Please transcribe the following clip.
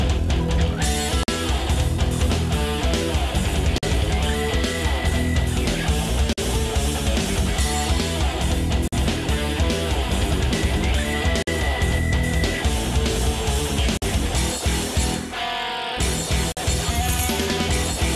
(no speech)